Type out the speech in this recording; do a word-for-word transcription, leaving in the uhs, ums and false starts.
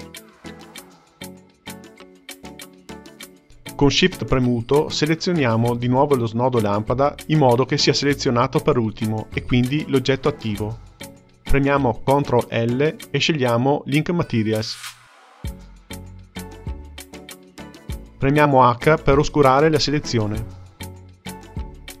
Con Shift premuto selezioniamo di nuovo lo snodo lampada in modo che sia selezionato per ultimo e quindi l'oggetto attivo. Premiamo control L e scegliamo Link Materials. Premiamo H per oscurare la selezione.